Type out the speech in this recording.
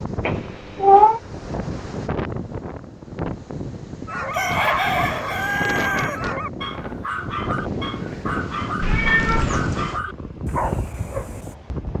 (no speech)